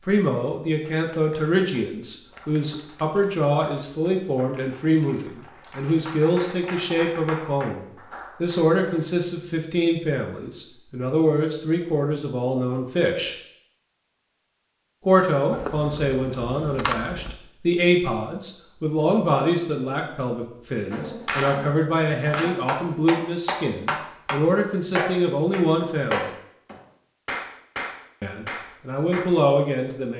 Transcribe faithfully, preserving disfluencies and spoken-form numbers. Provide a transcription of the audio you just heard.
Primo, the acanthopterygians, whose upper jaw is fully formed and free-moving, and whose gills take the shape of a cone. This order consists of fifteen families, in other words, three quarters of all known fish. Quarto, Conseil went on, unabashed, the apods, with long bodies that lack pelvic fins, and are covered by a heavy, often glutinous skin, an order consisting of only one family. And I went below again to the